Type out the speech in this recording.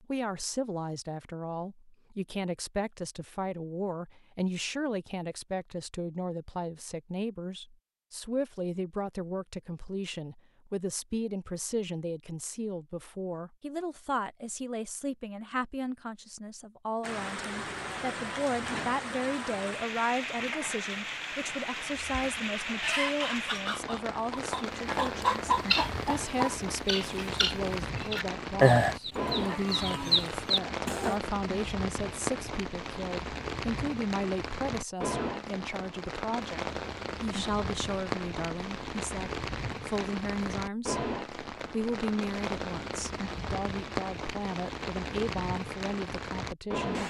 We are civilized, after all. You can't expect us to fight a war, and you surely can't expect us to ignore the plight of sick neighbors. Swiftly, they brought their work to completion, with the speed and precision they had concealed before. He little thought, as he lay sleeping in happy unconsciousness of all around him, that the board had that very day arrived at a decision which would exercise the most material influence over all his future fortunes. This has some spacers as well as pullback bombs. These aren't the real threat. Our foundation has had 6 people killed, including my late predecessor in charge of the project. You shall be sure of me, darling, he said, folding her in his arms. We will be married at once. Dog-eat-dog planet with an A-bomb for any of the competition